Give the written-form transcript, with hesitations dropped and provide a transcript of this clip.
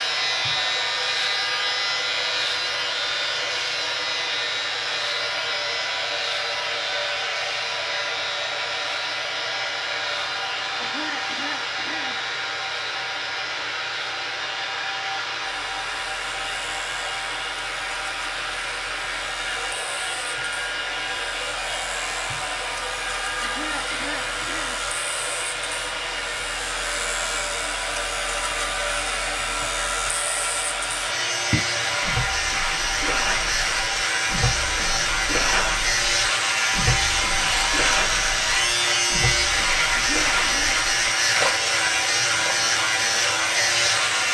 (no speech)